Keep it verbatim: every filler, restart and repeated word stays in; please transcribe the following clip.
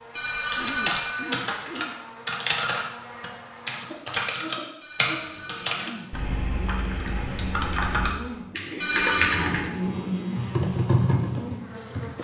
(no speech)